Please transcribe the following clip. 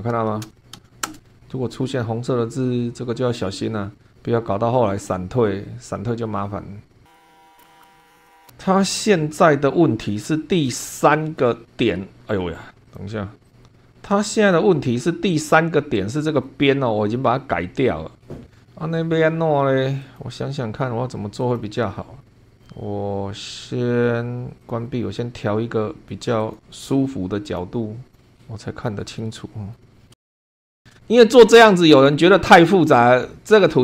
有看到吗？如果出现红色的字，这个就要小心了，不要搞到后来闪退就麻烦了。它现在的问题是第3个点，哎呦呀，等一下，它现在的问题是第3个点是这个边哦，我已经把它改掉了。啊，那边弄嘞，我想想看，我要怎么做会比较好。我先关闭，我先调一个比较舒服的角度，我才看得清楚。因为做这样子，有人觉得太复杂，这个图